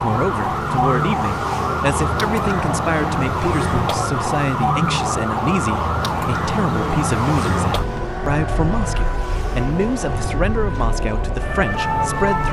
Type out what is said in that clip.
Moreover, toward evening, as if everything conspired to make Petersburg's society anxious and uneasy, a terrible piece of news arrived from Moscow, and news of the surrender of Moscow to the French spread through